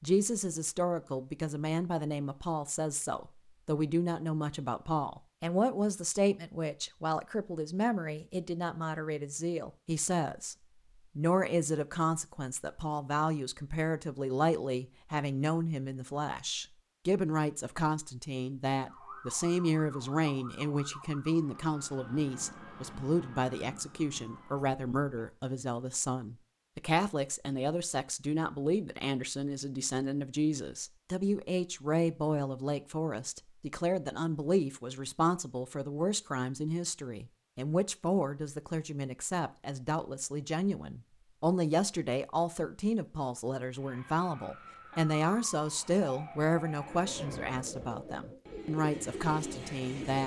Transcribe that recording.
Jesus is historical because a man by the name of Paul says so, though we do not know much about Paul. And what was the statement which, while it crippled his memory, it did not moderate his zeal? He says, "Nor is it of consequence that Paul values comparatively lightly having known him in the flesh." Gibbon writes of Constantine that the same year of his reign in which he convened the Council of Nice was polluted by the execution, or rather murder, of his eldest son. The Catholics and the other sects do not believe that Anderson is a descendant of Jesus. W.H. Ray Boyle of Lake Forest declared that unbelief was responsible for the worst crimes in history, and which 4 does the clergyman accept as doubtlessly genuine? Only yesterday, all 13 of Paul's letters were infallible, and they are so still wherever no questions are asked about them. And writes of Constantine that